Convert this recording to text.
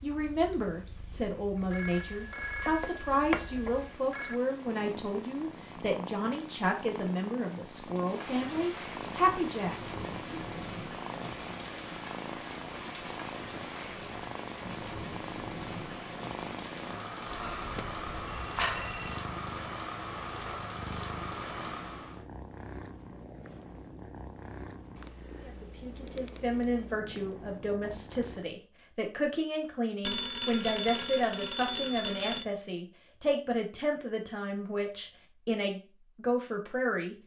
You remember, said Old Mother Nature, how surprised you little folks were when I told you that Johnny Chuck is a member of the squirrel family? Happy Jack. Feminine virtue of domesticity, that cooking and cleaning, when divested of the fussing of an Aunt Bessie, take but 1/10 of the time which, in a Gopher Prairie,